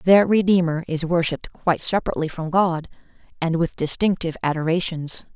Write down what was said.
their Redeemer is worshipped quite separately from God, and with distinctive adorations.